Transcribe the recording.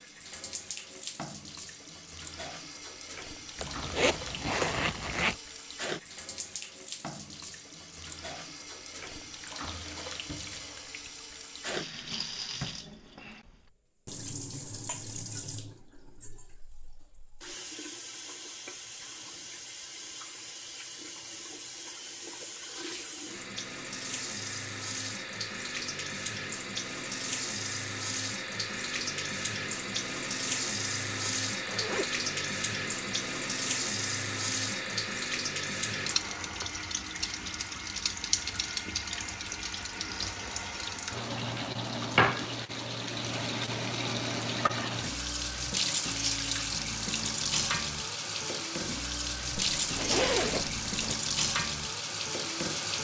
(no speech)